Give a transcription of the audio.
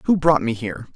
Who brought me here?